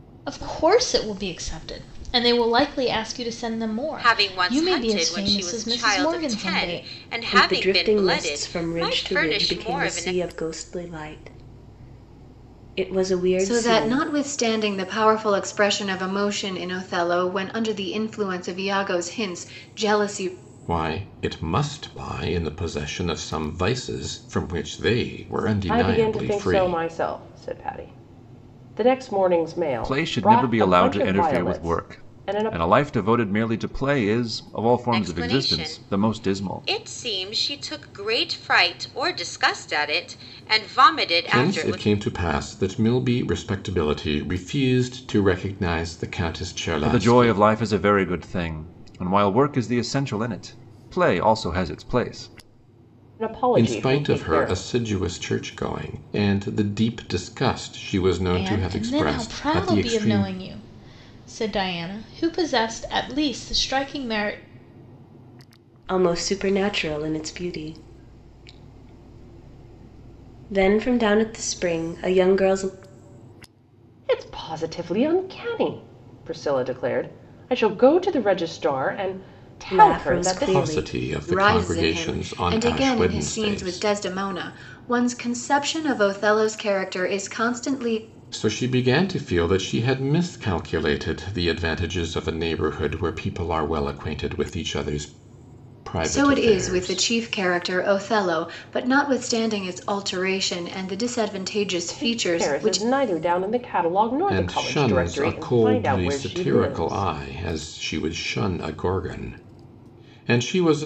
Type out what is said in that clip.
Of course it will be accepted, and they will likely ask you to send them more. Having once hunted when she was a child of 10, and having been blooded, from ridge to ridge became a sea of ghostly light. It was a weird scene. So that notwithstanding the powerful expression of emotion in Othello, when under the influence of Iago's hints, jealousy... Why, it must lie in the possession of some vices from which they were undeniably free. I begin to think so myself, said Patty. The next morning's mail. Play should never be allowed to interfere with work. And a life devoted merely to play is, of all forms of existence, the most dismal. It seems she took great fright or disgust at it, and vomited after it. Hence it came to pass that Milby Respectability refused to recognize the Countess Czerlaski. The joy of life is a very good thing, and while work is the essential in it, play also has its place. In spite of her assiduous church-going, and the deep disgust she was known to have expressed at the extreme... And then how proud I'll be of knowing you, said Diana, who possessed at least the striking merit... almost supernatural in its beauty. Then from down at the spring, a young girl's... It's positively uncanny, Priscilla declared. I shall go to the registrar and... tell her that the paucity of the congregations on Ash Wednesdays. And again in his scenes with Desdemona, one's conception of Othello's character is constantly... So she began to feel that she had miscalculated the advantages of a neighborhood where people are well acquainted with each other's private affairs. So it is with the chief character, Othello, but notwithstanding its alteration and the disadvantageous features which... is neither down in the catalogue nor the college directory, and coldly satirical eye, as she would shun a Gorgon. And she was